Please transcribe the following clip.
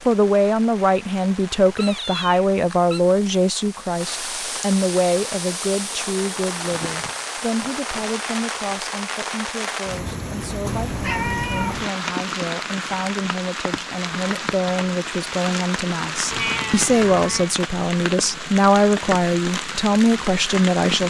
For the way on the right hand betokeneth the highway of our Lord Jesus Christ, and the way of a good, true, good living. Then he departed from the cross on foot into a forest, and so by time he came to an high hill, and found an hermitage, and a hermit therein which was going unto mass. "You say well," said Sir Palomides. "Now I require you. Tell me a question that I shall